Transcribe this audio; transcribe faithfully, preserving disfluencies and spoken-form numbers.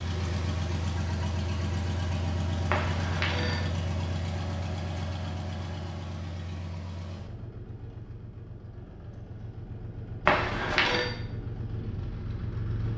(no speech)